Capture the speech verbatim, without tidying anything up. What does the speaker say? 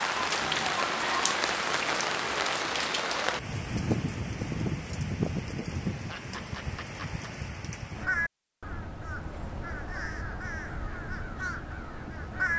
(no speech)